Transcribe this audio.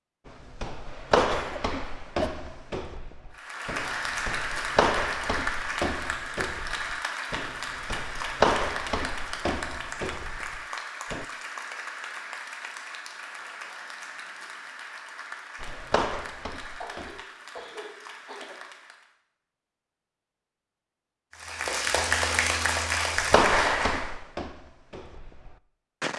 (no speech)